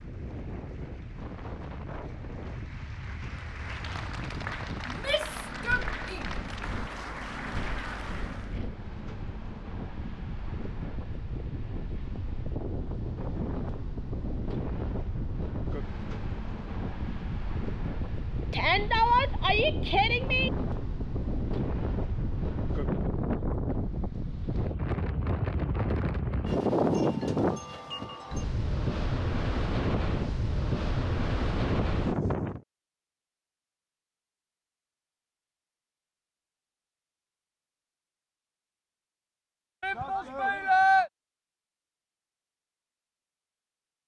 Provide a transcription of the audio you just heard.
$10? Are you kidding me?